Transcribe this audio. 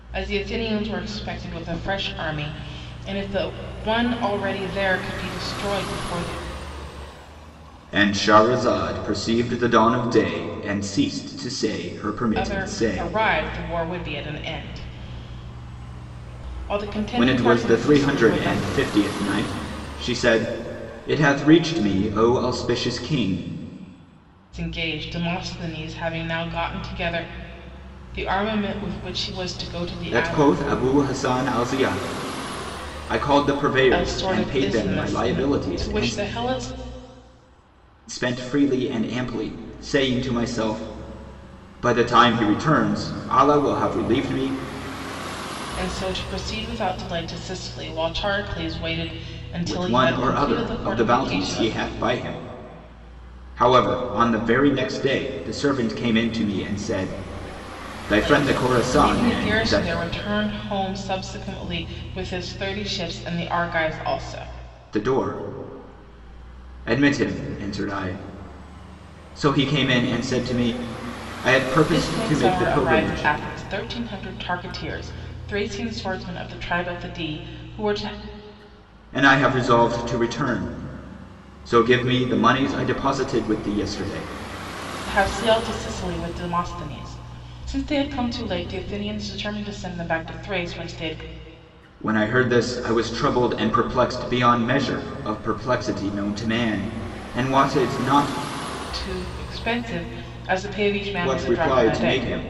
as the Athenians were expected with a fresh army, and if the one already there could be destroyed before them. And Shahrazad perceived the dawn of day, and ceased to say her permitted say. Arrived, the war would be at an end. When it was the 350th night, she said, It hath reached me, O auspicious king. Engaged, Demosthenes having now gotten together the armament with which he was to go to the That quoth Abu Hassan al-Ziyad, I called the purveyors and paid them my liabilities, to which the Helots spent freely and amply, saying to myself, By the time he returns, Allah will have relieved me. And so to proceed without delay to Sicily, while Charicles waited until he had completed the of the bounties he hath by him. However, on the very next day, the servant came in to me and said, Thy friend the Khorasan and garrison there returned home subsequently with his 30 ships and the Argives also. The door. Admit him, answered I. So he came in and said to me, I had purposed to make the pilgrimage. At Athens, 1,300 targeteers, Thracian swordsmen of the tribe of the Dee, who were to... And I have resolved to return. So give me the monies I deposited with thee yesterday. To have sailed to Sicily with Demosthenes. Since they had come too late, the Athenians determined to send them back to Thrace whence they had... When I heard this, I was troubled and perplexed beyond measure of perplexity known to man, and wanted not too expensive, as the pay of each man was a drop that day.